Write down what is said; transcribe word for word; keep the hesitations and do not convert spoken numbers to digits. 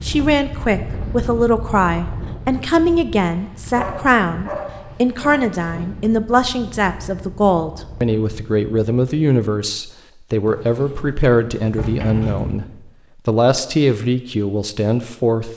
She ran quick with a little cry, and coming again sat crowned, incarnadine in the blushing depths of the gold. With the great rhythm of the universe, they were ever prepared to enter the unknown. The last T of Rikyū will stand forth